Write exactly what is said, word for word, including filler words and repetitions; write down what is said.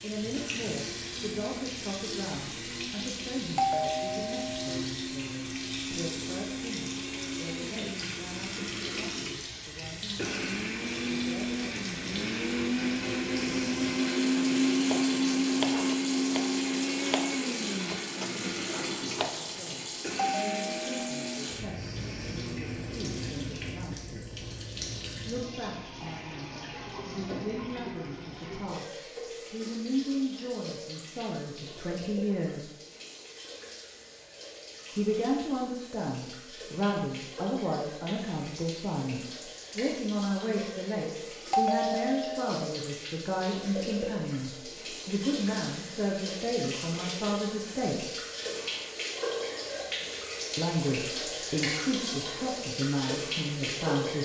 In a minute more, the dog had trotted round and had shown himself with the next pair of children, till first beneath, where the lake ran up into the bottom of the rising sun, and there the donkey Look back, my ass, through the dim labyrinth of the past, through the mingling joys and sorrows of twenty years. He began to understand Randy's otherwise unaccountable silence. Walking on our way to the lake, we had Mary's father with us for guide and companion. The good man served as bailiff on my father's estate. Language increased the trust of the man whom he had found so